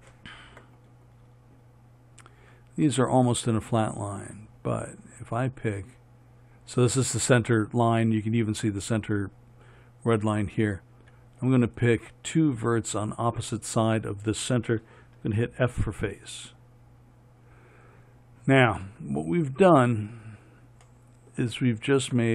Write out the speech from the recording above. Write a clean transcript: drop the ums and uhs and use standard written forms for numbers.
These are almost in a flat line, but if I pick, so this is the center line, you can even see the center red line here. I'm going to pick 2 verts on opposite side of this center. I'm going to hit F for face. Now, what we've done is we've just made